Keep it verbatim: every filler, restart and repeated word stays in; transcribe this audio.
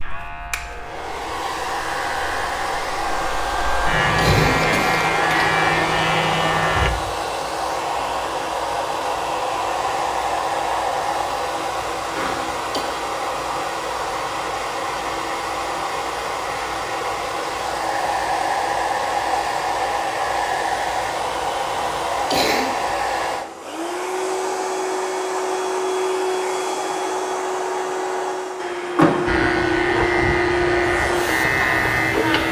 (no speech)